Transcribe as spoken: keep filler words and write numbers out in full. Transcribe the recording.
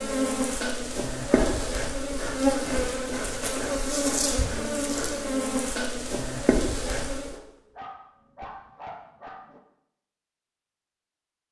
(no speech)